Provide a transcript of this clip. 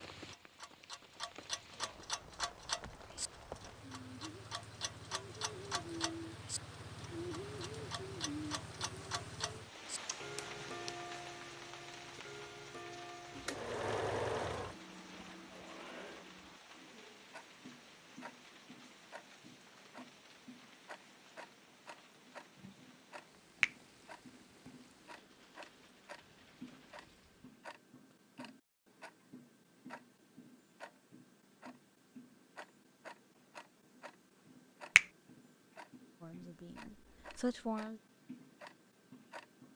Of being. Such forms